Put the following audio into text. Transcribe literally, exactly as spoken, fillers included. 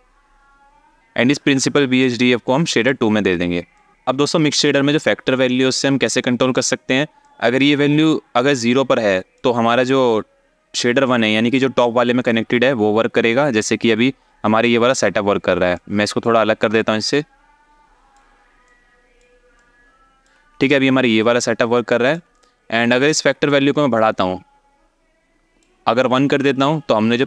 And इस principal V H D F को हम शेडर टू में दे देंगे। अब दोस्तों मिक्स शेडर में जो फैक्टर वैल्यू है उससे हम कैसे कंट्रोल कर सकते हैं। अगर ये वैल्यू अगर ज़ीरो पर है तो हमारा जो शेडर वन है यानी कि जो टॉप वाले में कनेक्टेड है वो वर्क करेगा, जैसे कि अभी हमारे ये वाला सेटअप वर्क कर रहा है। मैं इसको थोड़ा अलग कर देता हूँ इससे, ठीक है। अभी हमारा ये वाला सेटअप वर्क कर रहा है। एंड अगर इस फैक्टर वैल्यू को मैं बढ़ाता हूँ, अगर वन कर देता हूँ तो हमने जो